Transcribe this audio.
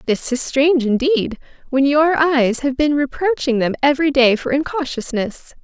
This is strange indeed, when your eyes have been reproaching them every day for incautiousness.